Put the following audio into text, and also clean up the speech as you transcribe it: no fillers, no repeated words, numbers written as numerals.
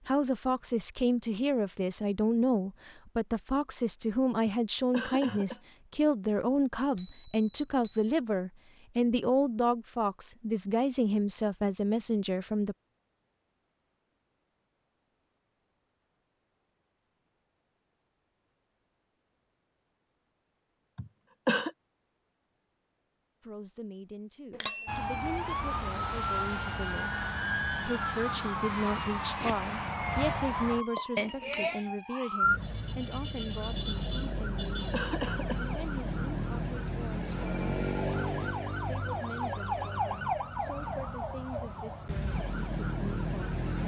How the foxes came to hear of this I don't know, but the foxes to whom I had shown kindness killed their own cub and took out the liver, and the old dog fox, disguising himself as a messenger from the froze the maiden too, to begin to prepare for going to the lake. His virtue did not reach far, yet his neighbors respected and revered him, and often brought him food and raiment. And when his roof of his walls fell off, they would mend them for him. So for the things of this world he took no thought.